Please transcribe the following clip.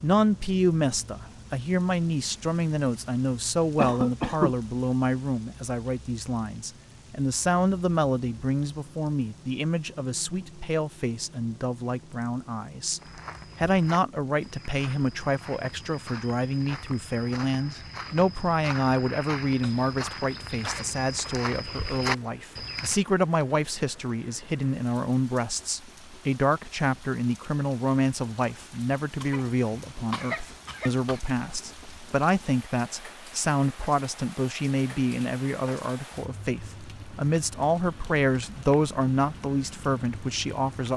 Non piu mesta. I hear my niece strumming the notes I know so well in the parlor below my room as I write these lines, and the sound of the melody brings before me the image of a sweet pale face and dove-like brown eyes. Had I not a right to pay him a trifle extra for driving me through fairyland? No prying eye would ever read in Margaret's bright face the sad story of her early life. The secret of my wife's history is hidden in our own breasts, a dark chapter in the criminal romance of life, never to be revealed upon earth. Miserable past. But I think that, sound Protestant though she may be in every other article of faith, amidst all her prayers those are not the least fervent which she offers up